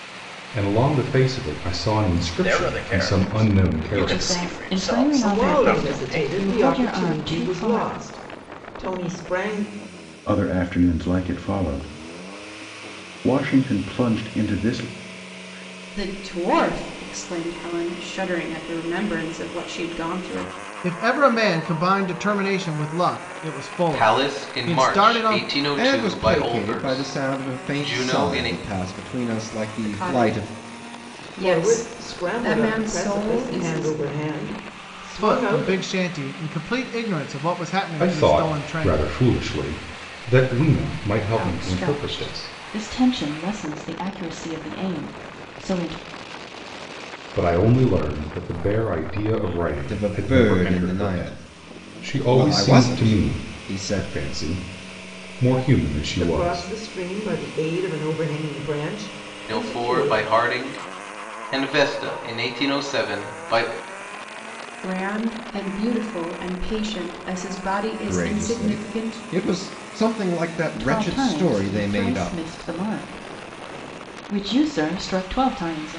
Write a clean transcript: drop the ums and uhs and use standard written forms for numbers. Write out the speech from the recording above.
And along the face of it, I saw an inscription and some unknown character. In framing out that visited, the opportunity was lost. Tony sprang. Other afternoons like it followed. Washington plunged into this. The dwarf! Exclaimed Helen, shuddering at the remembrance of what she had gone through. If ever a man combined determination with luck, it was Fuller. Palace in March 1802 and was by Olbers. By the sound of a faint sigh that passed between us like the flight of... Yes, that man's soul is hand over hand. Foot from Big Shanty, in complete ignorance of what was happening to the stolen train. I thought, rather foolishly, that Lena might help me to interpret this. This tension lessens the accuracy of the aim, so it... But I only learned that the bare idea of writing had never entered her head. She always seemed to me, he said, fancy, more human than she was. Across the stream by the aid of an overhanging branch. 1804 by Harding, and Vesta in 1807 by... Grand and beautiful and patient as his body is insignificant. It was something like that wretched story they made up. Missed the mark. Which you, sir, struck 12 times.